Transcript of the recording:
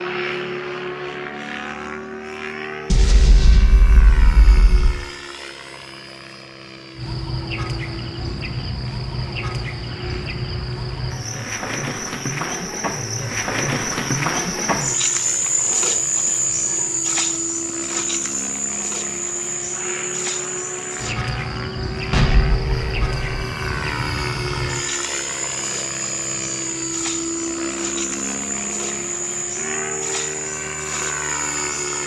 (no speech)